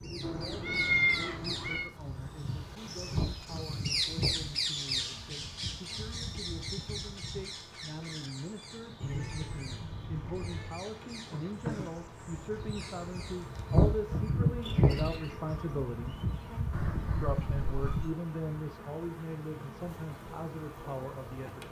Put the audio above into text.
Policies and in general, usurping sovereignty, all this secretly without responsibility. Corruption at work, even then, this always negative and sometimes positive power of the adversary.